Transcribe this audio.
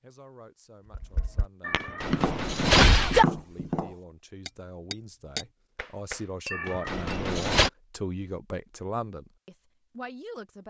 As I wrote so much on Sunday, leap deal on Tuesday or Wednesday, I said I should write no more till you got back to London. Why, you look the